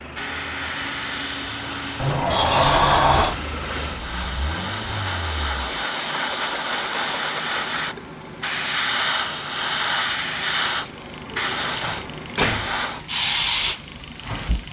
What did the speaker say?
(no speech)